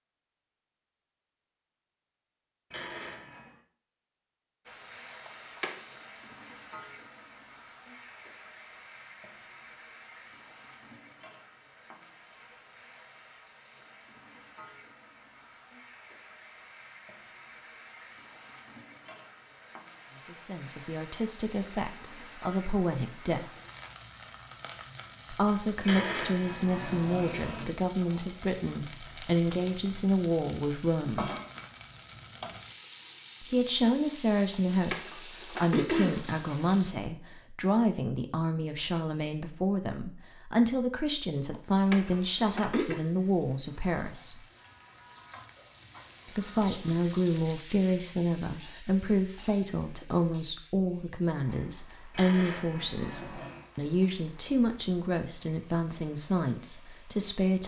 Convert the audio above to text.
A sense of the artistic effect of a poetic death. Arthur commits to his nephew Mordred the government of Britain and engages in a war with Rome. He had shown the Saracen host, under King Agramante, driving the army of Charlemagne before them, until the Christians had finally been shut up within the walls of Paris. The fight now grew more furious than ever, and proved fatal to almost all the commanders. Enemy forces are usually too much engrossed in advancing science to spare